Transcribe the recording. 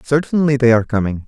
Certainly they are coming.